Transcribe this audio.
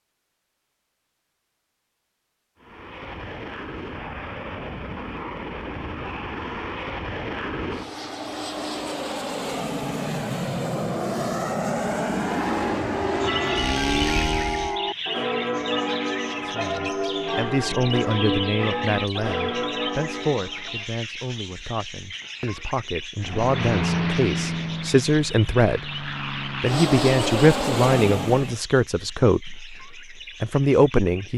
And this only under the name of Madeleine. Thenceforth, advance only with caution. In his pocket, and draw thence a case, scissors, and thread. Then he began to rip the lining of one of the skirts of his coat, and from the opening he